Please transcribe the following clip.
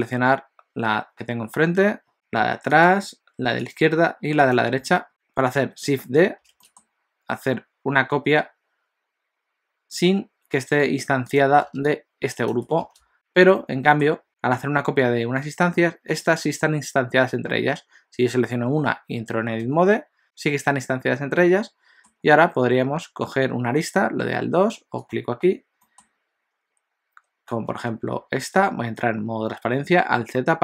seleccionar la que tengo enfrente, la de atrás, la de la izquierda y la de la derecha para hacer Shift D, hacer una copia sin que esté instanciada de este grupo, pero en cambio al hacer una copia de unas instancias, estas sí están instanciadas entre ellas. Si yo selecciono una y entro en Edit Mode, sí que están instanciadas entre ellas. Y ahora podríamos coger una arista, le doy al 2 o clico aquí, como por ejemplo esta. Voy a entrar en modo transparencia, al Z